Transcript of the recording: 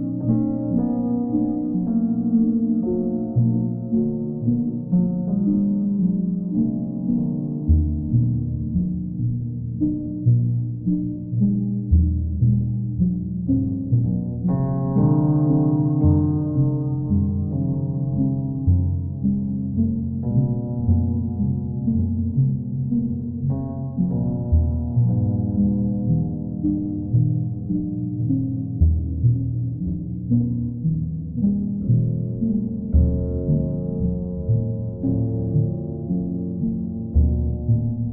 (no speech)